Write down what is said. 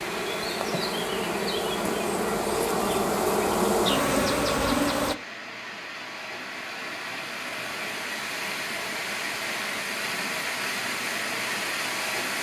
(no speech)